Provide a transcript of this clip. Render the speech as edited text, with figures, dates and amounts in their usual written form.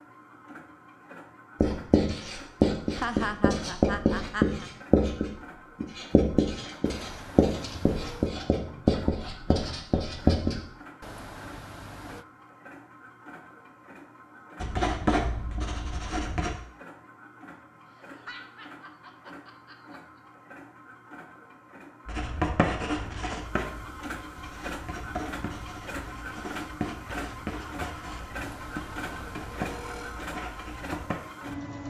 (no speech)